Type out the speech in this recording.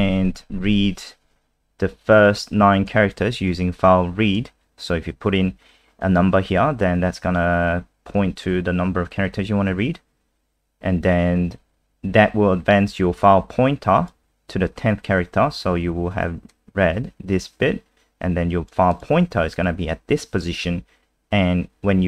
and read the first 9 characters using file read. So if you put in a number here, then that's gonna point to the number of characters you want to read, and then that will advance your file pointer to the 10th character. So you will have read this bit, and then your file pointer is going to be at this position, and when you